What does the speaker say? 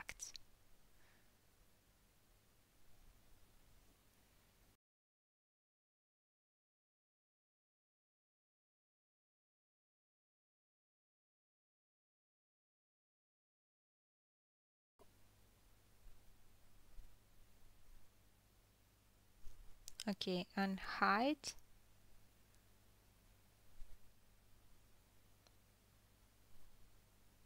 Okay, and height.